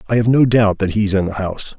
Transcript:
I have no doubt that he's in the house.